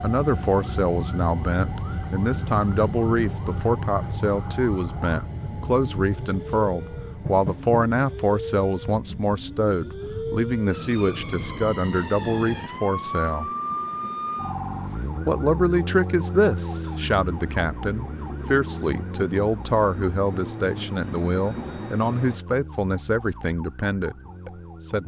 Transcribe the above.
Another foresail was now bent, and this time double-reefed. The foretopsail too was bent, close-reefed and furled, while the fore and aft foresail was once more stowed, leaving the Sea Witch to scud under double-reefed foresail. "What lubberly trick is this?" shouted the captain, fiercely, to the old tar who held his station at the wheel, and on whose faithfulness everything depended. Said